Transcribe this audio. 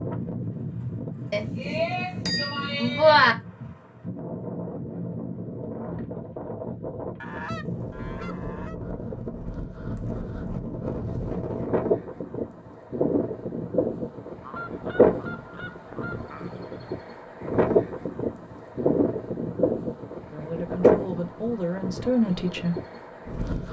Buah. With the control of an older and sterner teacher.